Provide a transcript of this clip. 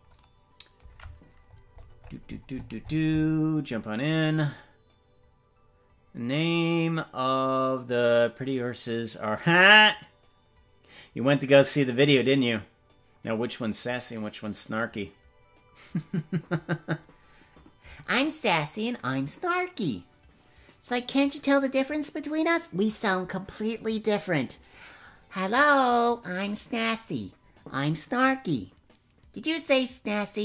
Jump on in. The name of the pretty horses are... You went to go see the video, didn't you? Now, which one's sassy and which one's snarky? I'm sassy and I'm snarky. It's like, can't you tell the difference between us? We sound completely different. Hello, I'm sassy. I'm snarky. Did you say sassy?